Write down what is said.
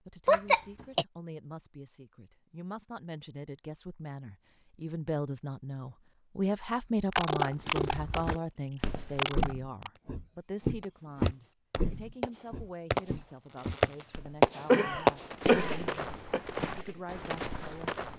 But to tell you a secret, only it must be a secret. You must not mention it at Guests with Manor. Even Belle does not know. We have half made up our minds to unpack all our things and stay where we are. But this he declined, and taking himself away, hid himself about the place for the next hour and a half. He could ride back to Harlow.